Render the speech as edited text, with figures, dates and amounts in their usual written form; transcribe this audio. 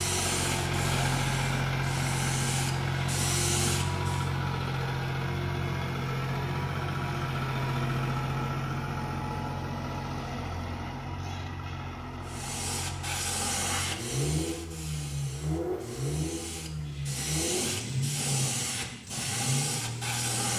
(no speech)